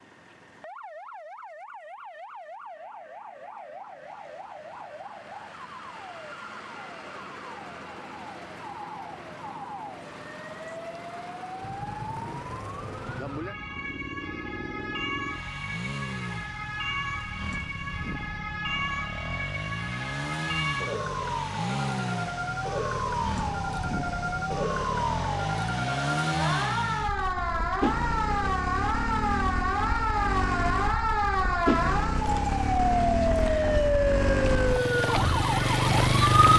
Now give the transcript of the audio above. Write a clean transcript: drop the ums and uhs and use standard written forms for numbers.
Gambulan.